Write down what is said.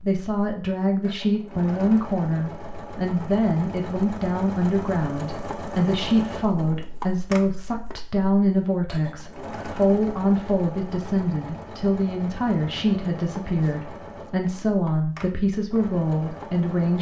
They saw it drag the sheep by one corner, and then it went down underground, and the sheep followed, as though sucked down in a vortex. Fold on fold it descended, till the entire sheet had disappeared, and so on the pieces were rolled and ranged